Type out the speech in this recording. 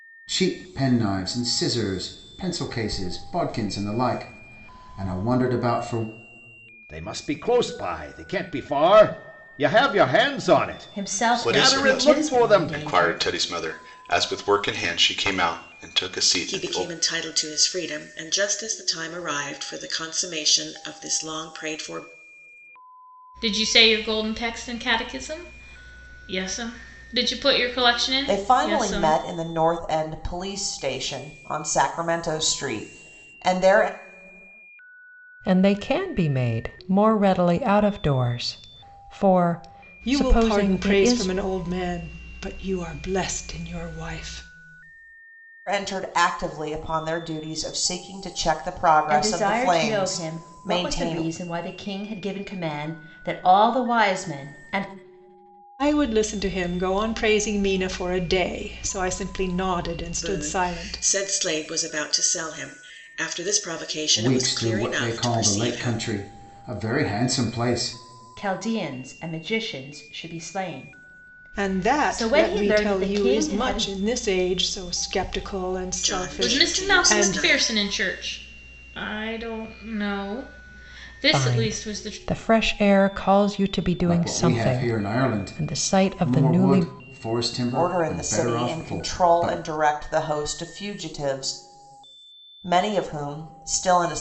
cheap penknives and scissors, pencil cases, bodkins, and the like, and I wandered about for... They must be close by. They can't be far. You have your hands on it. Himself. Gather and look for them, inquired Teddy's mother, as with work in hand she came out and took a seat. He became entitled to his freedom, and just as the time arrived for the consummation of this long prayed for... Did you say your golden text and catechism? Yes'm. Did you put your collection in? They finally met in the North End police station on Sacramento Street, and there... And they can be made more readily out of doors. For, you will pardon praise from an old man, but you are blessed in your wife. Entered actively upon their duties of seeking to check the progress of the flames. And desired to know him what was the reason why the king had given command that all the wise men and... I would listen to him go on praising Mina for a day, so I simply nodded and stood silent. Said Slade was about to sell him. After this provocation, it was clear enough to perceive what they call the Lake Country, a very handsome place. Chaldeans and magicians should be slain. And that, so let me tell you, is much in this age so skeptical and selfish. Was Mr. Nelson McPherson in church? I don't know. This at least was the fresh air calls you to be doing something. We have here in Ireland, and the sight of the newly forest timber, order in the city, and control and direct the host of fugitives, many of whom, still in a